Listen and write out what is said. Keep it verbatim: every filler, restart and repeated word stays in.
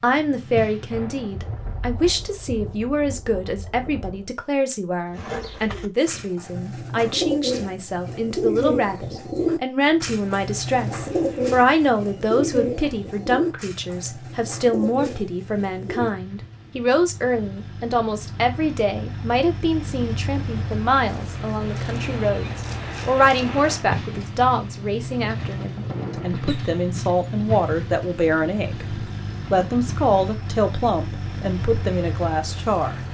I'm the Fairy Candide. I wish to see if you were as good as everybody declares you are, and for this reason I changed myself into the little rabbit, and ran to you in my distress, for I know that those who have pity for dumb creatures have still more pity for mankind." He rose early, and almost every day might have been seen tramping for miles along the country roads, or riding horseback with his dogs racing after him. "And put them in salt and water that will bear an egg. Let them scald till plump, and put them in a glass jar.